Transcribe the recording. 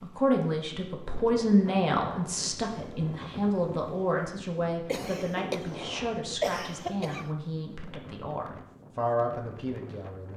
Accordingly, she took a poisoned nail and stuck it in the handle of the oar in such a way that the knight would be sure to scratch his hand when he picked up the oar. Far up in the peanut gallery,